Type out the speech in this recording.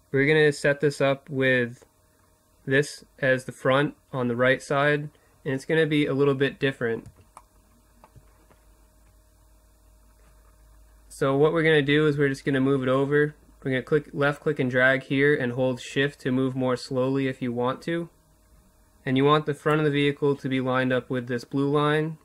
We're going to set this up with this as the front on the right side, and it's going to be a little bit different. So what we're going to do is we're just going to move it over. We're going to click left click and drag here and hold shift to move more slowly if you want to. And you want the front of the vehicle to be lined up with this blue line,